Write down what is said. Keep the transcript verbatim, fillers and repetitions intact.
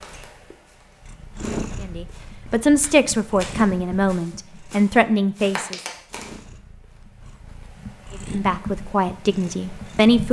Candy. But some sticks were forthcoming in a moment, and threatening faces came back with quiet dignity. Any food